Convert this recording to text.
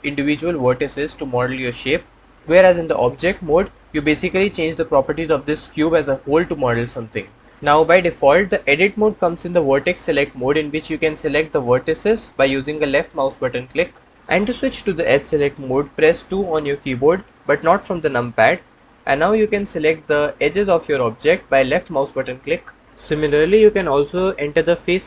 individual vertices to model your shape, whereas in the object mode you basically change the properties of this cube as a whole to model something. Now by default the edit mode comes in the vertex select mode, in which you can select the vertices by using a left mouse button click, and to switch to the edge select mode press 2 on your keyboard but not from the numpad, and now you can select the edges of your object by left mouse button click. Similarly you can also enter the face